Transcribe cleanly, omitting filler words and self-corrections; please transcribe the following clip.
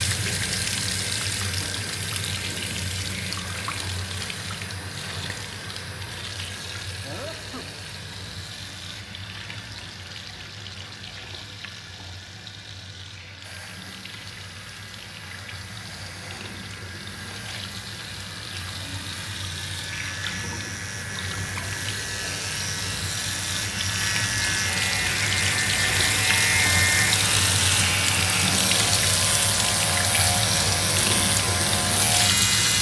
(no speech)